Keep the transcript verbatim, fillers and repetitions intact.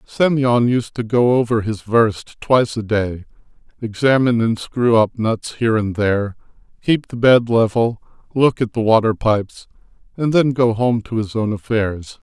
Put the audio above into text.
Semyon used to go over his verst twice a day, examine and screw up nuts here and there, keep the bed level, look at the water pipes, and then go home to his own affairs.